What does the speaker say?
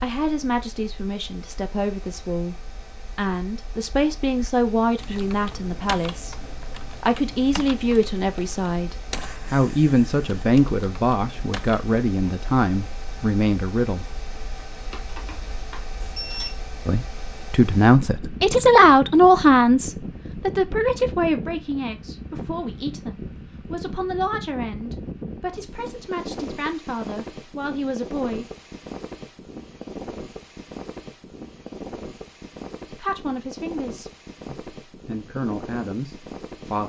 I had his Majesty's permission to step over this wall, and, the space being so wide between that and the palace, I could easily view it on every side. How even such a banquet of bosh was got ready in the time remained a riddle. To denounce it. It is allowed on all hands that the primitive way of breaking eggs, before we eat them, was upon the larger end, but his present Majesty's grandfather, while he was a boy, cut one of his fingers. And Colonel Adams, father